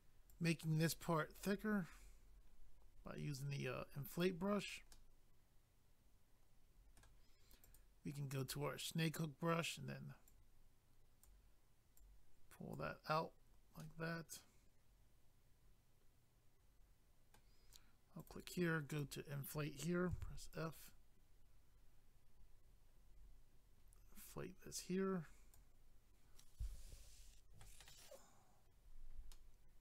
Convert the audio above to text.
making this part thicker by using the inflate brush. We can go to our snake hook brush and then pull that out like that. I'll click here, go to inflate here, press F. Inflate this here.